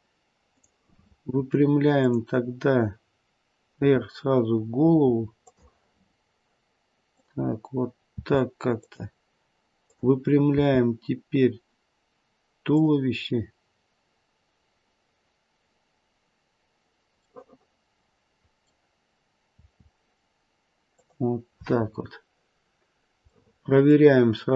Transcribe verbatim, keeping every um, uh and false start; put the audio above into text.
Выпрямляем тогда R сразу голову. Так, вот так как-то. Выпрямляем теперь туловище. Вот так вот. Проверяем сразу.